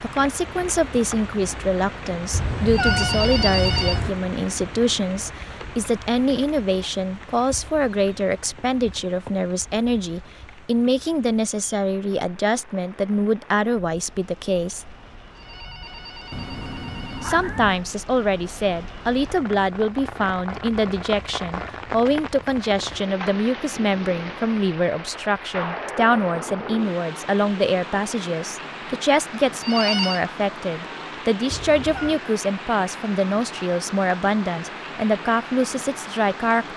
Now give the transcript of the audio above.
A consequence of this increased reluctance due to the solidarity of human institutions is that any innovation calls for a greater expenditure of nervous energy in making the necessary readjustment than would otherwise be the case. Sometimes, as already said, a little blood will be found in the dejection owing to congestion of the mucous membrane from liver obstruction downwards and inwards along the air passages. The chest gets more and more affected, the discharge of mucus and pus from the nostrils more abundant, and the cough loses its dry character